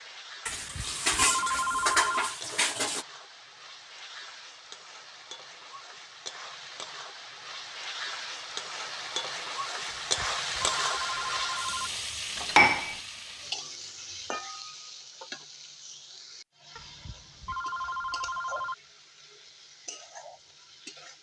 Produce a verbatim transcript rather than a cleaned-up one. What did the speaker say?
(no speech)